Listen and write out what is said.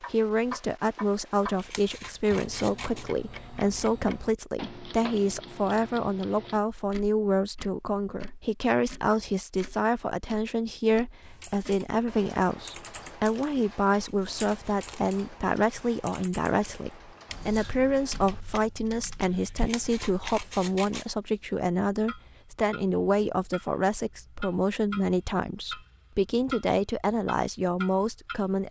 He wrings the utmost out of each experience so quickly and so completely that he is forever on the lookout for new worlds to conquer. He carries out his desire for attention here as in everything else, and what he buys will serve that end directly or indirectly. An appearance of flightiness and his tendency to hop from one subject to another stand in the way of the thoracic's promotion many times. Begin today to analyze your most common